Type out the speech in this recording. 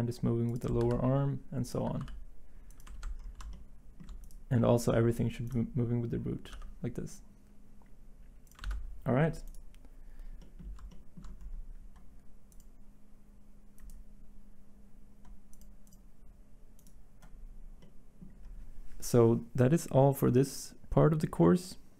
is moving with the lower arm, and so on. And also everything should be moving with the root, like this. All right. So that is all for this part of the course.